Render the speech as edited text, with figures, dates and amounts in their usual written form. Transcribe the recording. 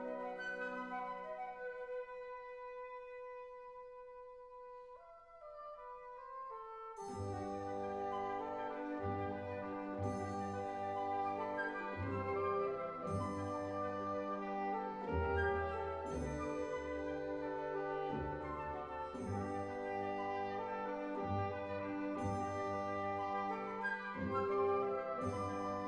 (no speech)